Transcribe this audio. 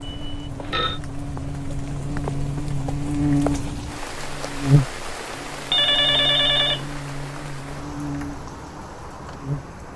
(no speech)